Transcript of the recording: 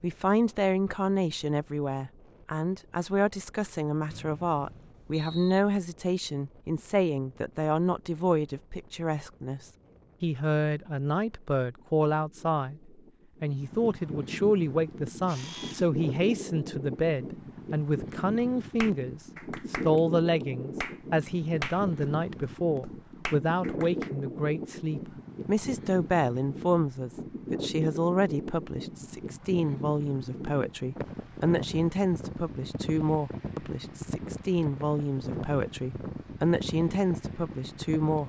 We find their incarnation everywhere, and, as we are discussing a matter of art, we have no hesitation in saying that they are not devoid of picturesqueness. He heard a night bird call outside, and he thought it would surely wake the sun, so he hastened to the bed, and with cunning fingers stole the leggings, as he had done the night before, without waking the great sleeper. Mrs. Dobell informs us that she has already published 16 volumes of poetry, and that she intends to publish 2 more.